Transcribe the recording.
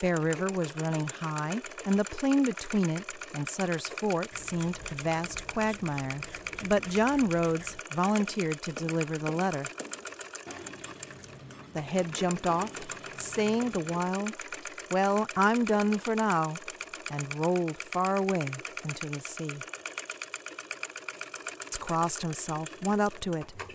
Bear River was running high, and the plain between it and Sutter's Fort seemed a vast quagmire. But John Rhodes volunteered to deliver the letter. The head jumped off, saying the while, "Well, I'm done for now," and rolled far away into the sea. Rhodes crossed himself, went up to it,